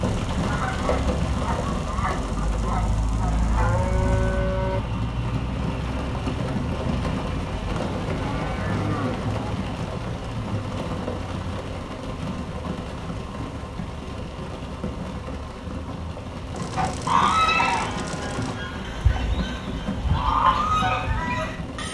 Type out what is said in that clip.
(no speech)